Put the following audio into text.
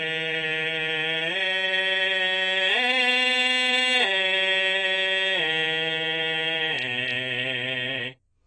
(no speech)